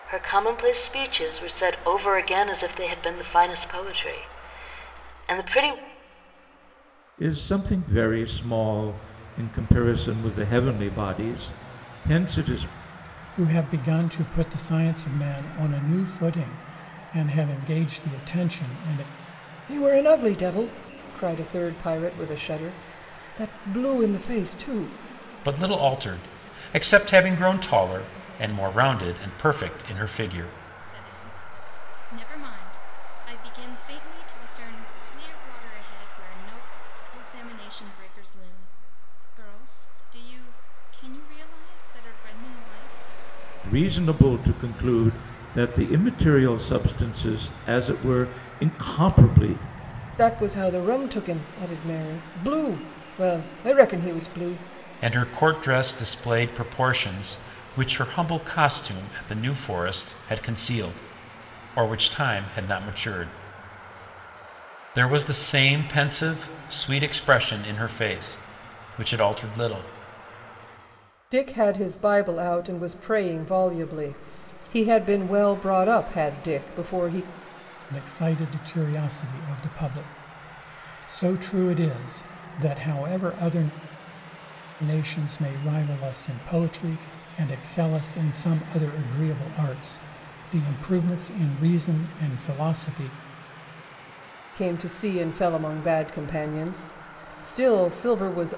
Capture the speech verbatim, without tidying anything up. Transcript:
Her commonplace speeches were said over again as if they had been the finest poetry. And the pretty is something very small in comparison with the heavenly bodies. Hence it is who have begun to put the science of man on a new footing and have engaged the attention and it. You were an ugly devil, cried a third pirate with a shudder. That blew in the face, too. But little altered, except having grown taller and more rounded and perfect in her figure. Said Anne. Never mind. I begin faintly to discern clear water ahead where no examination breakers loom. Girls, do you, can you realize that a Redmond life? Reasonable to conclude that the immaterial substances, as it were, incomparably. That was how the rum took him, added Mary. Blue. Well, I reckon he was blue. And her court dress displayed proportions which her humble costume at the New Forest had concealed, or which time had not matured. There was the same pensive, sweet expression in her face, which had altered little. Dick had his Bible out and was praying volubly. He had been well brought up, had Dick, before he excited the curiosity of the public. So true it is that however other nations may rival us in poetry and excel us in some other agreeable arts, the improvements in reason and philosophy came to see and fell among bad companions. Still, Silver was